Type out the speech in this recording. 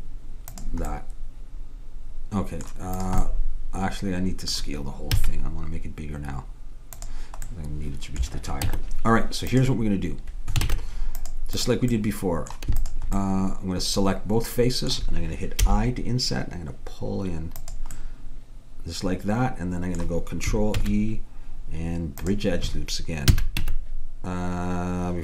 that. Okay, actually I need to scale the whole thing. I want to make it bigger now. I need it to reach the tire. All right, so here's what we're going to do. Just like we did before, I'm going to select both faces, and I'm going to hit I to inset, and I'm going to pull in just like that, and then I'm going to go Control E and bridge edge loops again.